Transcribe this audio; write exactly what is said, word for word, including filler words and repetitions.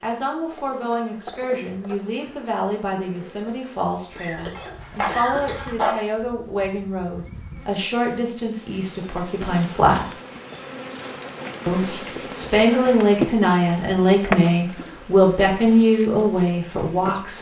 As on the foregoing excursion, you leave the valley by the Yosemite Falls trail and follow it to the Tioga Wagon Road, a short distance east of Porcupine Flat. Spangling Lake Tenaya and Lake May will beckon you away for walks